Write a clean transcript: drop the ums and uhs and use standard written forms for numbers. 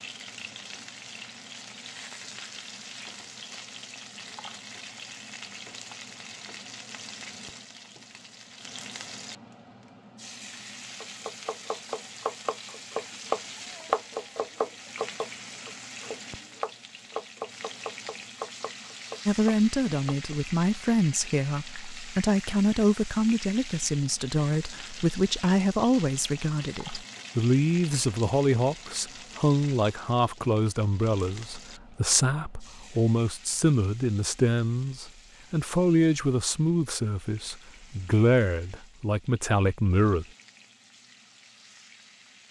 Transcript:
Never entered on it with my friends here, and I cannot overcome the delicacy, Mr. Dorrit, with which I have always regarded it. The leaves of the hollyhocks hung like half-closed umbrellas, the sap almost simmered in the stems, and foliage with a smooth surface glared like metallic mirrors.